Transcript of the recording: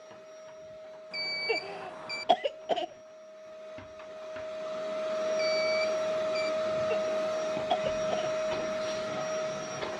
(no speech)